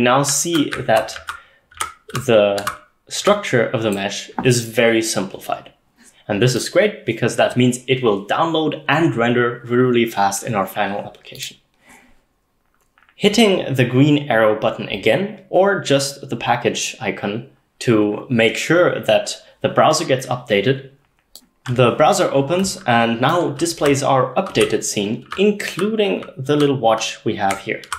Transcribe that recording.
now see that the structure of the mesh is very simplified. And this is great because that means it will download and render really fast in our final application. Hitting the green arrow button again, or just the package icon to make sure that the browser gets updated, the browser opens and now displays our updated scene, including the little watch we have here.